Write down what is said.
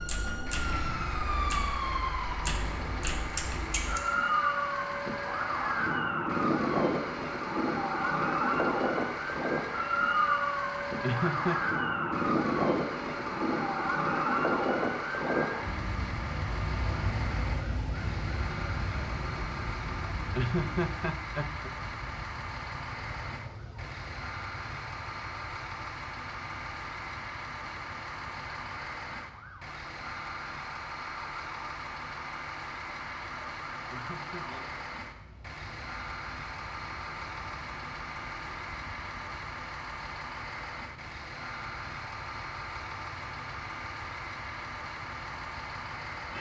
(no speech)